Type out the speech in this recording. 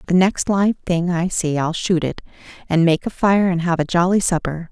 The next live thing I see, I'll shoot it, and make a fire and have a jolly supper.